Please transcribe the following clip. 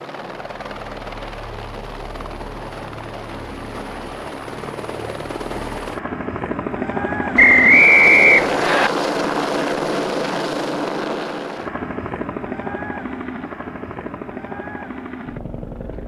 (no speech)